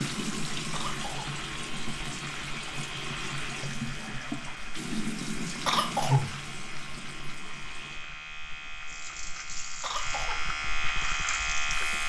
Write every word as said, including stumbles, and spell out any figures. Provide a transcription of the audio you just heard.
(no speech)